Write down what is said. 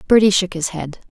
Bertie shook his head.